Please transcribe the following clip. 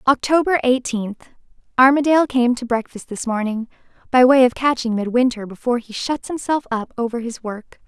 October 18th. Armadale came to breakfast this morning, by way of catching midwinter before he shuts himself up over his work.